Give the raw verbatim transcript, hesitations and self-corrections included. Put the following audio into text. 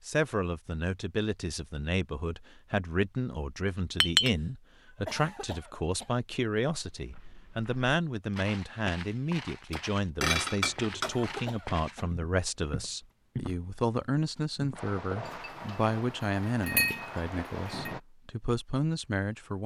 Several of the notabilities of the neighborhood had ridden or driven to the inn, attracted of course by curiosity, and the man with the maimed hand immediately joined them as they stood talking apart from the rest of us. "You, with all the earnestness and fervor by which I am animated," cried Nicholas, "to postpone this marriage for